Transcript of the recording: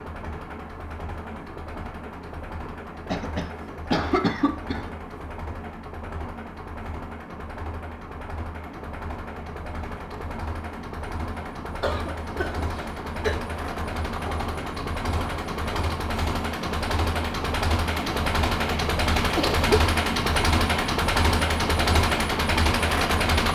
(no speech)